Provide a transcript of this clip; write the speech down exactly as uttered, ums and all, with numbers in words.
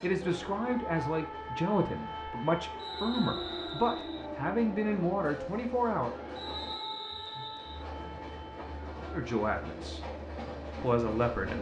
It is described as like gelatin, much firmer, but having been in water twenty-four hours, or gelatinous, was a leopard.